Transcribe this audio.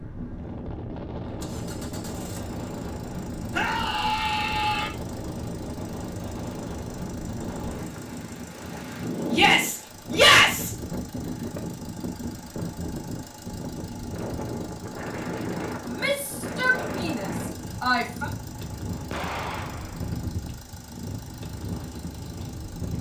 Yes! Yes! Mr. Penis,